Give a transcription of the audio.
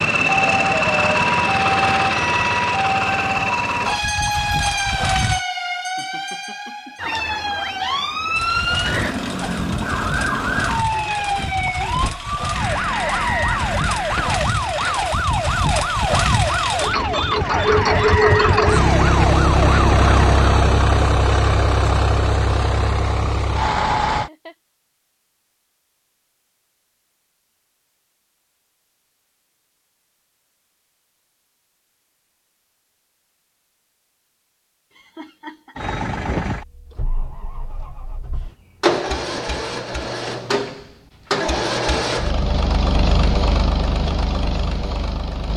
(no speech)